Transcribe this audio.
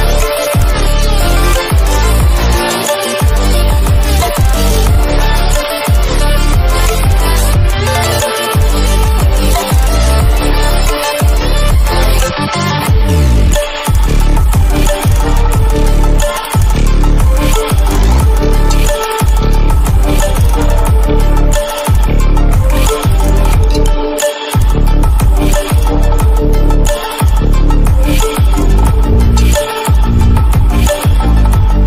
(no speech)